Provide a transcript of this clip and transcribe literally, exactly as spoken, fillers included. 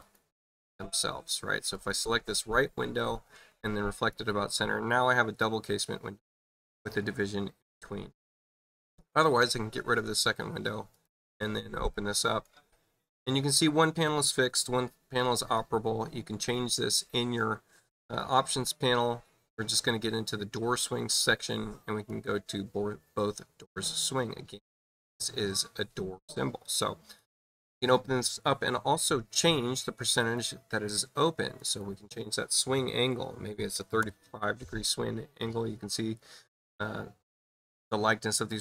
themselves, right? So if I select this right window and then reflect it about center, now I have a double casement window with a division in between. Otherwise, I can get rid of this second window and then open this up. And you can see one panel is fixed, one panel is operable. You can change this in your uh, options panel. We're just going to get into the door swing section, and we can go to both doors swing again. This is a door symbol. So you can open this up and also change the percentage that is open. So we can change that swing angle. Maybe it's a thirty-five degree swing angle. You can see uh, the likeness of these